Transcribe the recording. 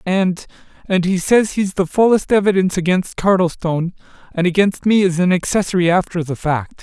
And he says he's the fullest evidence against Cardlestone, and against me as an accessory after the fact.